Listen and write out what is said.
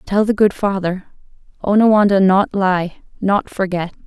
Tell the good Father, Onawanda not lie, not forget.